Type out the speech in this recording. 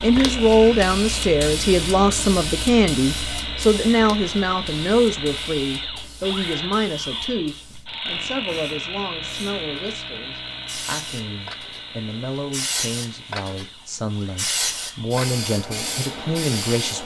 In his roll down the stairs, he had lost some of the candy, so that now his mouth and nose were free, though he was minus a tooth, and several of his long, snowy whiskers. I came, in the mellow Thames Valley sunlight, warm and gentle, with a clean and gracious